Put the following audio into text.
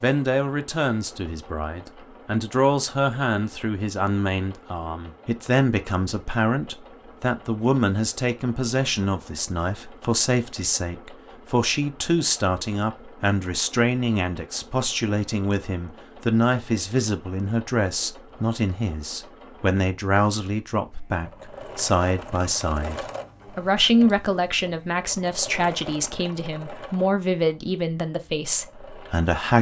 Vendale returns to his bride, and draws her hand through his unmaimed arm. It then becomes apparent that the woman has taken possession of this knife for safety's sake, for she too starting up, and restraining and expostulating with him, the knife is visible in her dress, not in his, when they drowsily drop back, side by side. A rushing recollection of Maxineff's tragedies came to him, more vivid even than the face. And a